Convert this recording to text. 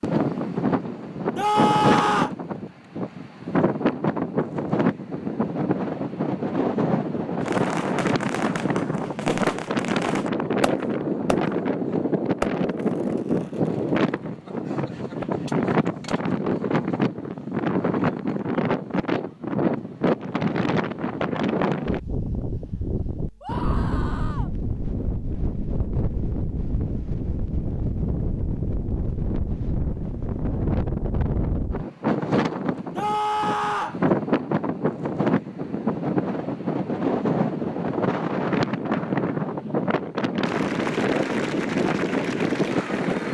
(no speech)